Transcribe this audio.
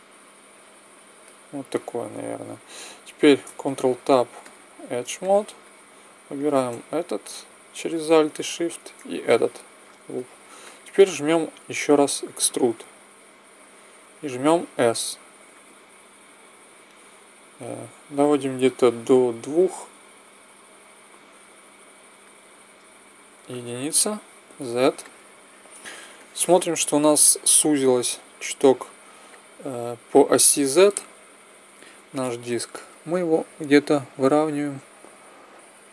Вот такое, наверное. Теперь Ctrl-Tab Edge Mode. Выбираем этот через Alt и Shift и этот. Теперь жмем еще раз Extrude. И жмем S. Доводим где-то до 2 единица. Z. Смотрим, что у нас сузилось чуток по оси Z наш диск. Мы его где-то выравниваем